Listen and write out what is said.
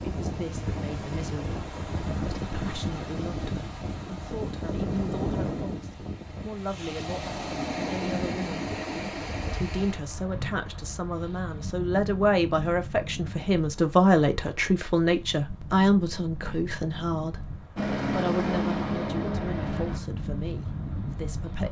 It was this that made her miserable, that he passionately loved her, and thought her, even with all her faults, more lovely and more excellent than any other woman. But he deemed her so attached to some other man, so led away by her affection for him as to violate her truthful nature. I am but uncouth and hard, but I would never have led you into any falsehood for me, if this perpetual